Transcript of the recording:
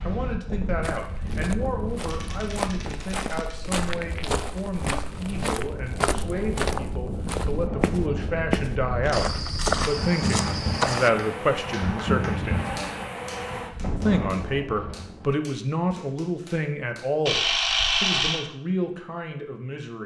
I wanted to think that out, and moreover, I wanted to think out some way to reform this evil and persuade the people to let the foolish fashion die out. But thinking comes out of the question and the circumstances. Thing on paper, but it was not a little thing at all. It was the most real kind of misery.